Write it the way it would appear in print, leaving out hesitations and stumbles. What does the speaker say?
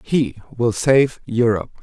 He will save Europe.